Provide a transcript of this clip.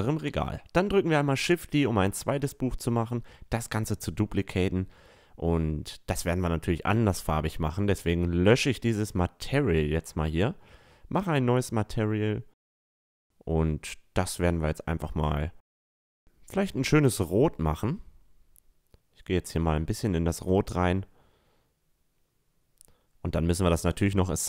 im Regal. Dann drücken wir einmal Shift-D, um ein zweites Buch zu machen, das Ganze zu duplicaten. Und das werden wir natürlich andersfarbig machen, deswegen lösche ich dieses Material jetzt mal hier, mache ein neues Material und das werden wir jetzt einfach mal vielleicht ein schönes Rot machen. Ich gehe jetzt hier mal ein bisschen in das Rot rein und dann müssen wir das natürlich noch